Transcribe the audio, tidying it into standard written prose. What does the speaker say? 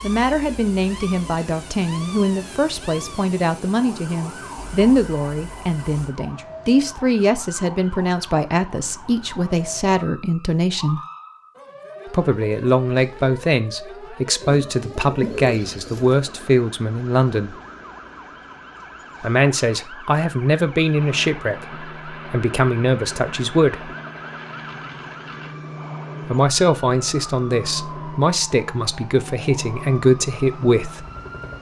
The matter had been named to him by D'Artagnan, who in the first place pointed out the money to him, then the glory, and then the danger. These 3 yeses had been pronounced by Athos, each with a sadder intonation. Probably at long leg both ends, exposed to the public gaze as the worst fieldsman in London. A man says, "I have never been in a shipwreck," and becoming nervous touches wood. For myself, I insist on this. My stick must be good for hitting and good to hit with.